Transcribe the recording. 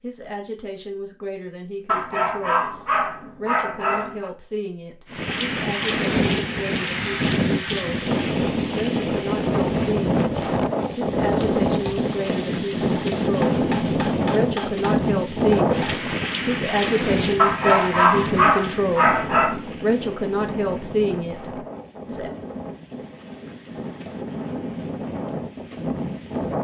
His agitation was greater than he could control. Rachel could not help seeing it. His agitation was greater than he could control. Rachel could not help seeing it. His agitation was greater than he could control. Rachel could not help seeing it. His agitation was greater than he could control. Rachel could not help seeing it.